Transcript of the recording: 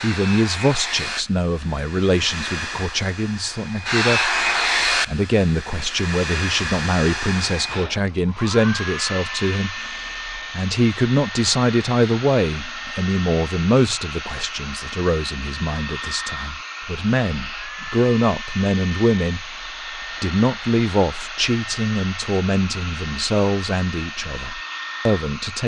Even the Izvostchiks know of my relations with the Korchagins, thought Nekhrudov. And again the question whether he should not marry Princess Korchagin presented itself to him, and he could not decide it either way, any more than most of the questions that arose in his mind at this time. But men, grown-up men and women, did not leave off cheating and tormenting themselves and each other. Servant to take